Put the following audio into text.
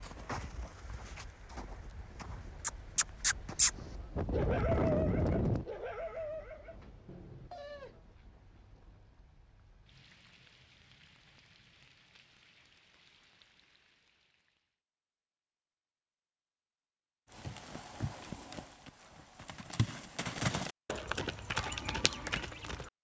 (no speech)